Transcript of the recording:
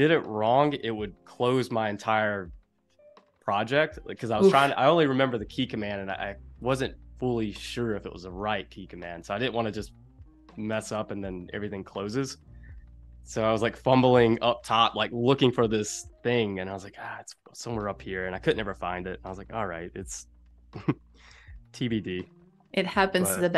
did it wrong, it would close my entire project, because I was I only remember the key command, and I wasn't fully sure if it was the right key command, so I didn't want to just mess up and then everything closes. So I was like fumbling up top, like looking for this thing, and I was like, it's somewhere up here, and I could never find it. I was like, all right, it's TBD. It happens to the best.